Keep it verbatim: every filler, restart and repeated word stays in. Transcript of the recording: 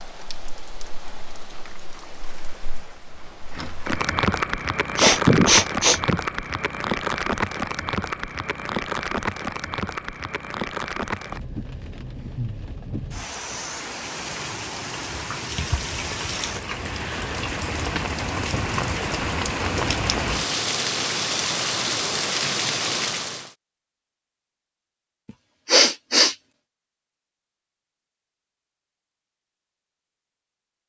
(no speech)